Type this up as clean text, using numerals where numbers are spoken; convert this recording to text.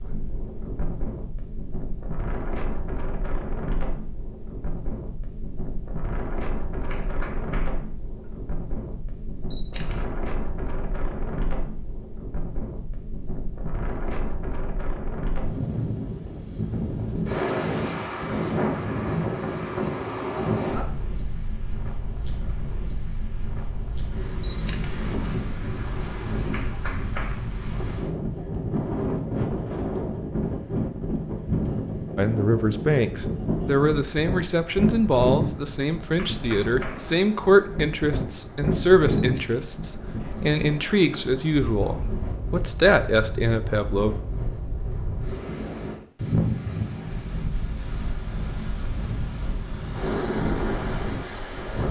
In the river's banks. There were the same receptions and balls, the same French theatre, same court interests and service interests, and intrigues as usual. "What's that?" asked Anna Pavlovna.